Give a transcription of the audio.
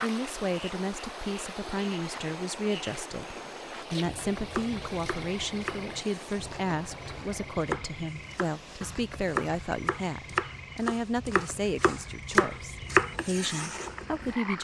In this way, the domestic peace of the Prime Minister was readjusted, and that sympathy and cooperation for which he had first asked was accorded to him. Well, to speak fairly, I thought you had, and I have nothing to say against your choice. Asian, how could he be